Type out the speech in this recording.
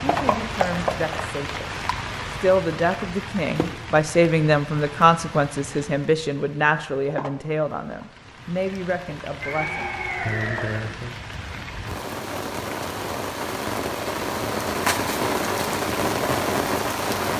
using the term vexation. Still, the death of the king, by saving them from the consequences his ambition would naturally have entailed on them, may be reckoned a blessing.